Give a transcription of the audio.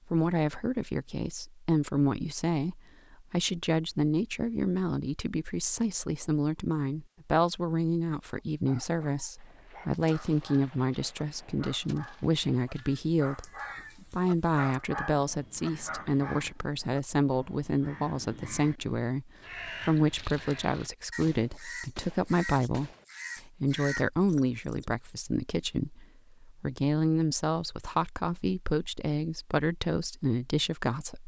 From what I have heard of your case, and from what you say, I should judge the nature of your malady to be precisely similar to mine." The bells were ringing out for evening service. I lay thinking of my distressed condition, wishing I could be healed. By and by, after the bells had ceased, and the worshippers had assembled within the walls of the sanctuary, from which privilege I was excluded, I took up my Bible, enjoyed their own leisurely breakfast in the kitchen, regaling themselves with hot coffee, poached eggs, buttered toast, and a dish of gossip.